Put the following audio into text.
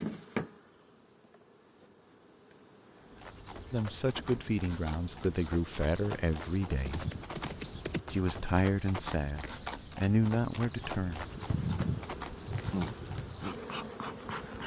them such good feeding grounds that they grew fatter every day. She was tired and sad, and knew not where to turn.